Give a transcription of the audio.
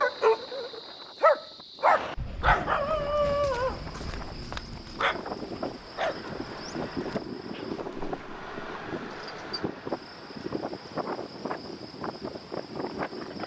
(no speech)